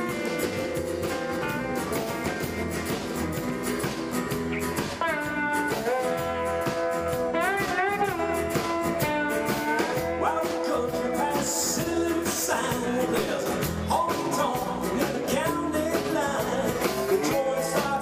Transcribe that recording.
(no speech)